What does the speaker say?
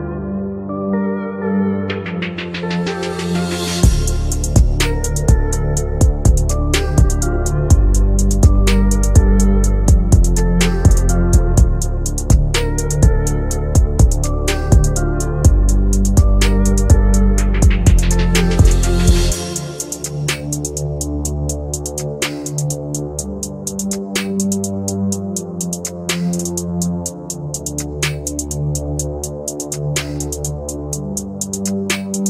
(no speech)